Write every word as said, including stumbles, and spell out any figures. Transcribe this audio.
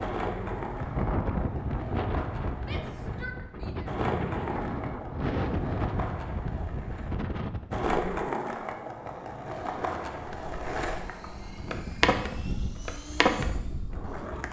(no speech)